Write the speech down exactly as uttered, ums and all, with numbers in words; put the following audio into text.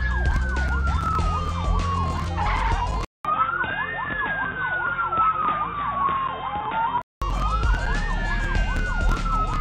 (no speech)